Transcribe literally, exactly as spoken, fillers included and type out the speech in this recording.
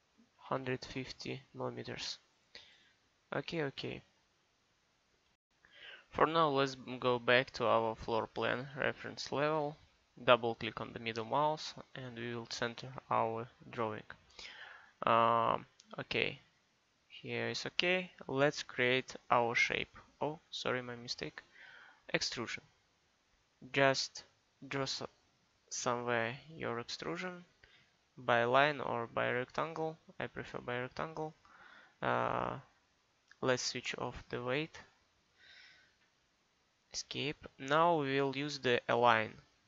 one hundred fifty millimeters. Okay, okay. For now, let's go back to our floor plan reference level, double click on the middle mouse, and we will center our drawing. Um, okay, here is okay. Let's create our shape. Oh, sorry, my mistake. Extrusion. Just draw somewhere your extrusion by line or by rectangle. I prefer by rectangle. Uh, let's switch off the weight. Escape. Now we will use the align